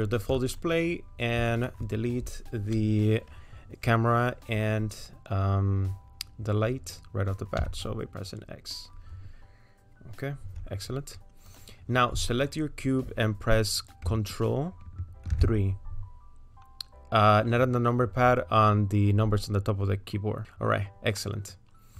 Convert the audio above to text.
the full display and delete the camera and the light right off the bat. So by pressing X. Okay, excellent. Now select your cube and press Ctrl 3. Not on the number pad, on the numbers on the top of the keyboard. All right, excellent.